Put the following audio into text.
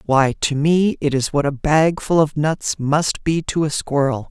Why, to me it is what a bag full of nuts must be to a squirrel.